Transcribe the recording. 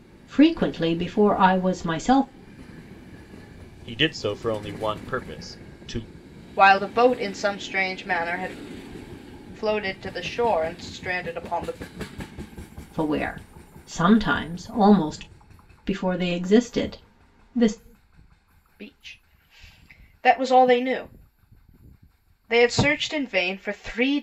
frequently before I was myself. He did so for only one purpose, while the boat in some strange manner had floated to the shore and stranded upon the where, sometimes almost before they existed, this beach. That was all they knew. They had searched in vain for 3